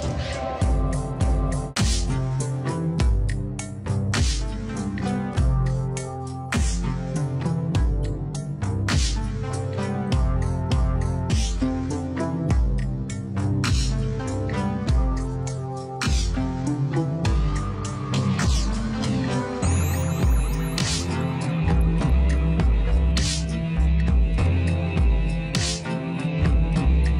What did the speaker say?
(no speech)